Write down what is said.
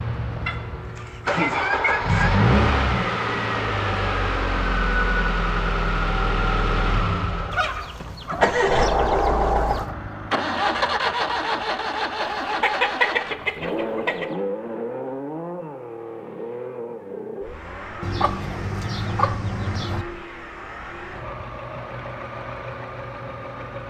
(no speech)